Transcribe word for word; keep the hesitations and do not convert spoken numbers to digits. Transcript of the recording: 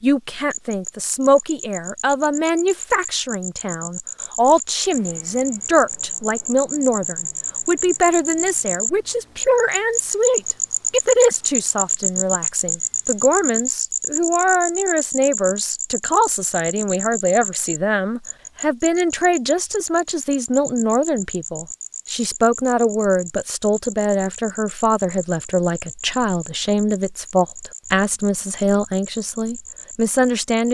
You can't think the smoky air of a manufacturing town, all chimneys and dirt like Milton Northern, would be better than this air, which is pure and sweet, if it is too soft and relaxing. The Gormans, who are our nearest neighbors to call society, and we hardly ever see them, have been in trade just as much as these Milton Northern people. She spoke not a word, but stole to bed after her father had left her like a child ashamed of its fault. Asked Missus Hale anxiously, misunderstanding